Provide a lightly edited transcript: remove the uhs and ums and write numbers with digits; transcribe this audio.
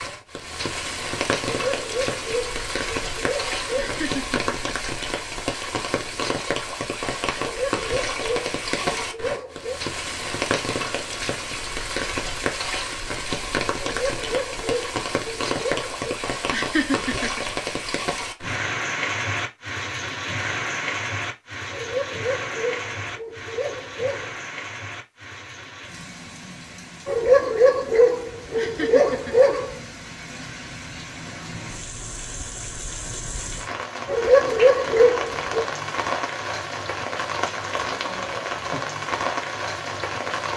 (no speech)